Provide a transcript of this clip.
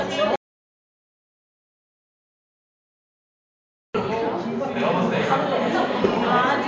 (no speech)